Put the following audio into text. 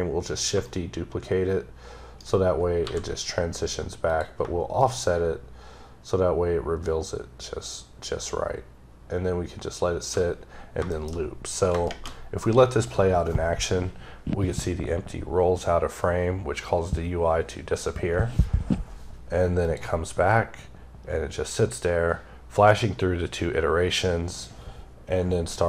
We'll just shift deduplicate it so that way it just transitions back, but we'll offset it so that way it reveals it just right. And then we can just let it sit and then loop. So if we let this play out in action, we can see the empty rolls out of frame, which causes the UI to disappear. And then it comes back and it just sits there, flashing through the 2 iterations, and then starts